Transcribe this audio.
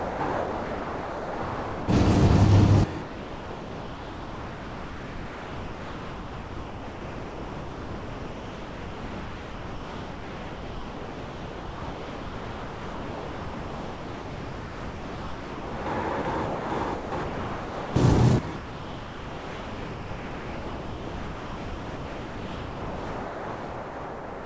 (no speech)